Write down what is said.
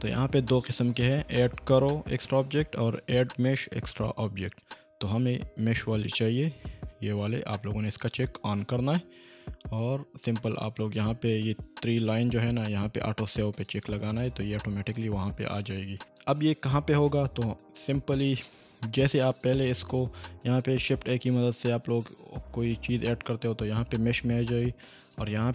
तो यहाँ पे 2 किस्म के हैं, ऐड करो एक्स्ट्रा ऑब्जेक्ट और ऐड मेश एक्स्ट्रा ऑब्जेक्ट। तो हमें मेश वाली चाहिए, ये वाले आप लोगों ने इसका चेक ऑन करना है और सिंपल आप लोग यहाँ पे ये 3 लाइन जो है ना, यहाँ पे ऑटो सेव पे चेक लगाना है, तो ये ऑटोमेटिकली वहाँ पे आ जाएगी। अब ये कहाँ पे होगा, तो सिंपली जैसे आप पहले इसको यहाँ पे शिफ्ट ए की मदद से आप लोग कोई चीज़ ऐड करते हो तो यहाँ पे मेश में आ जाएगी और यहाँ